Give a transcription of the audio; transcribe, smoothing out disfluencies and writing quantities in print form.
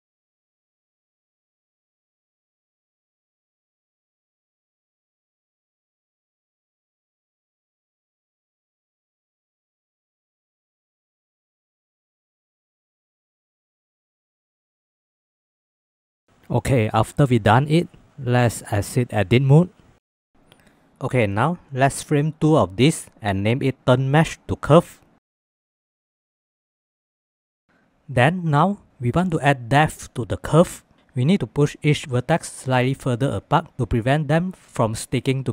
Okay, after we done it, let's exit edit mode. Okay, now let's frame two of this and name it turn mesh to curve. Then now we want to add depth to the curve. We need to push each vertex slightly further apart to prevent them from sticking together.